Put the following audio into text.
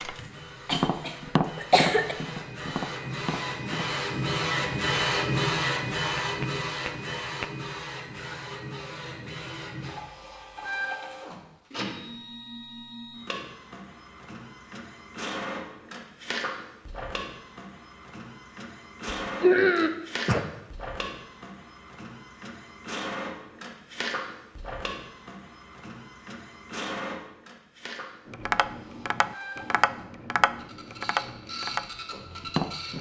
(no speech)